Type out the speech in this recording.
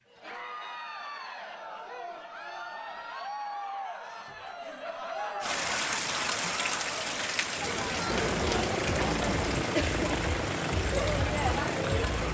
(no speech)